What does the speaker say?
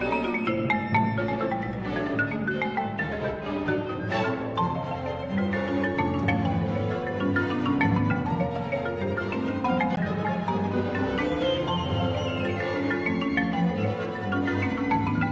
(no speech)